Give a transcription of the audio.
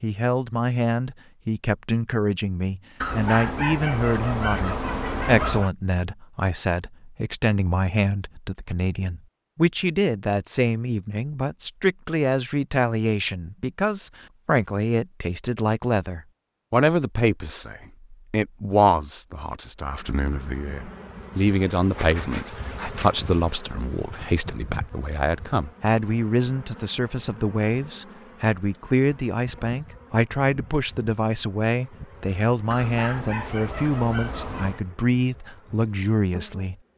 He held my hand, he kept encouraging me, and I even heard him mutter, "Excellent, Ned," I said, extending my hand to the Canadian. Which he did that same evening, but strictly as retaliation, because, frankly, it tasted like leather. Whatever the papers say, it was the hottest afternoon of the year. Leaving it on the pavement, I clutched the lobster and walked hastily back the way I had come. Had we risen to the surface of the waves? Had we cleared the ice bank? I tried to push the device away. They held my hands, and for a few moments I could breathe luxuriously.